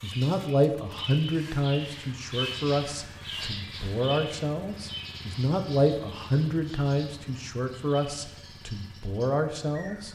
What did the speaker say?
Is not life 100 times too short for us to bore ourselves? Is not life 100 times too short for us to bore ourselves?